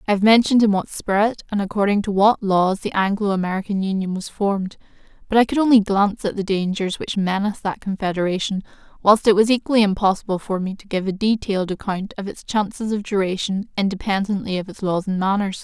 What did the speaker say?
I've mentioned in what spirit and according to what laws the Anglo-American Union was formed, but I could only glance at the dangers which menaced that confederation, whilst it was equally impossible for me to give a detailed account of its chances of duration independently of its laws and manners.